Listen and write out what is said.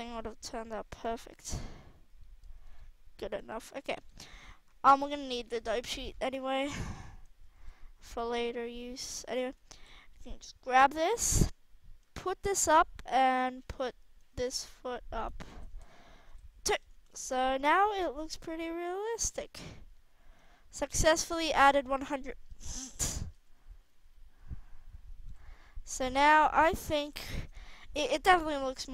would have turned out perfect. Good enough. Okay. We're gonna need the dope sheet anyway for later use. Anyway, you can just grab this, put this up, and put this foot up too. So now it looks pretty realistic. Successfully added 100. So now I think it definitely looks